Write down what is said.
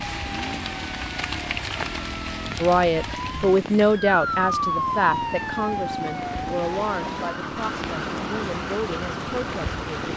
riot, but with no doubt as to the fact that congressmen were alarmed by the prospect of women voting as protest agents.